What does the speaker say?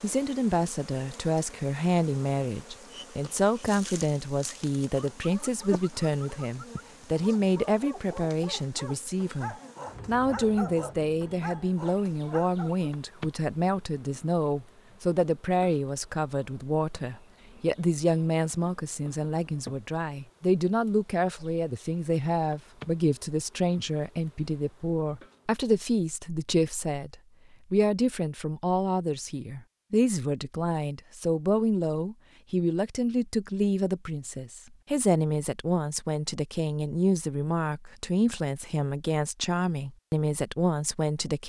He sent an ambassador to ask her hand in marriage, and so confident was he that the princess would return with him, that he made every preparation to receive her. Now during this day there had been blowing a warm wind which had melted the snow, so that the prairie was covered with water. Yet these young men's moccasins and leggings were dry. They do not look carefully at the things they have, but give to the stranger and pity the poor. After the feast, the chief said, "We are different from all others here." These were declined, so bowing low, he reluctantly took leave of the princess. His enemies at once went to the king and used the remark to influence him against Charming.